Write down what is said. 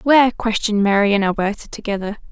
Where? questioned Mary and Alberta together.